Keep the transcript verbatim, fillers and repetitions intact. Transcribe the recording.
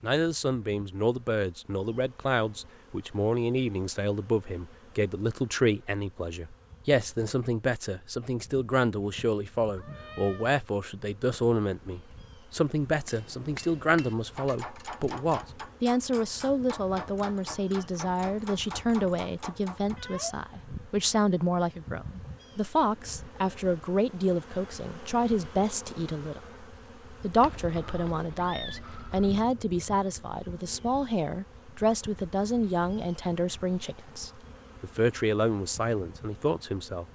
Neither the sunbeams, nor the birds, nor the red clouds, which morning and evening sailed above him, gave the little tree any pleasure. Yes, then something better, something still grander will surely follow, or wherefore should they thus ornament me? Something better, something still grander must follow, but what? The answer was so little like the one Mercedes desired that she turned away to give vent to a sigh, which sounded more like a groan. The fox, after a great deal of coaxing, tried his best to eat a little. The doctor had put him on a diet, and he had to be satisfied with a small hare dressed with a dozen young and tender spring chickens. The fir tree alone was silent, and he thought to himself,